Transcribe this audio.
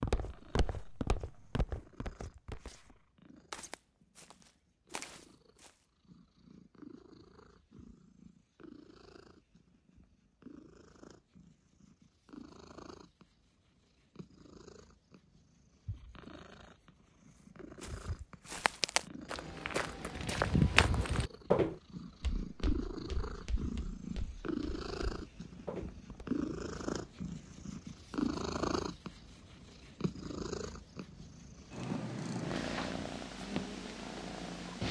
(no speech)